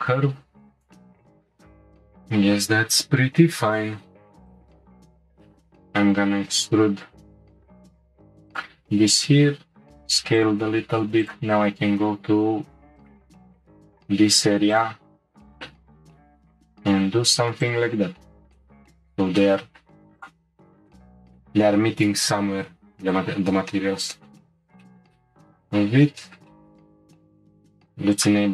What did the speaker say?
curve. Yes, that's pretty fine. I'm gonna extrude this here, scaled a little bit. Now I can go to this area and do something like that. So they are meeting somewhere, the materials of it. Let's enable